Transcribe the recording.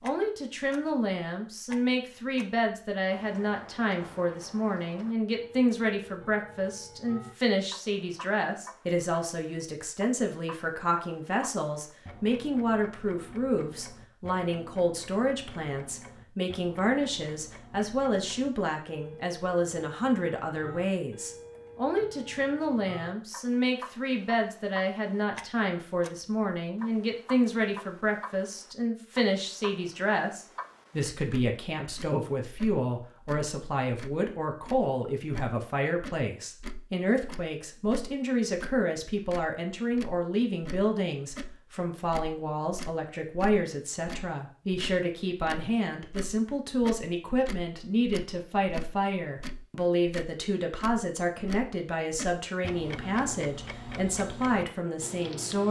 only to trim the lamps and make 3 beds that I had not time for this morning, and get things ready for breakfast, and finish Sadie's dress. It is also used extensively for caulking vessels, making waterproof roofs, lining cold storage plants, making varnishes, as well as shoe blacking, as well as in 100 other ways. Only to trim the lamps and make 3 beds that I had not time for this morning, and get things ready for breakfast, and finish Sadie's dress. This could be a camp stove with fuel, or a supply of wood or coal if you have a fireplace. In earthquakes, most injuries occur as people are entering or leaving buildings, from falling walls, electric wires, etc. Be sure to keep on hand the simple tools and equipment needed to fight a fire. Believe that the 2 deposits are connected by a subterranean passage and supplied from the same source.